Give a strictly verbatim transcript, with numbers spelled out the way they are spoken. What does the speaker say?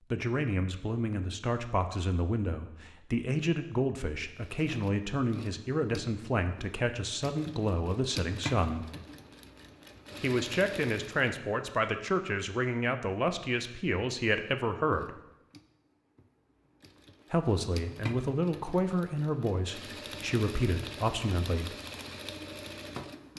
the geraniums blooming in the starch boxes in the window, the aged goldfish occasionally turning his iridescent flank to catch a sudden glow of the setting sun. He was checked in his transports by the churches ringing out the lustiest peals he had ever heard. Helplessly, and with a little quaver in her voice, she repeated obstinately,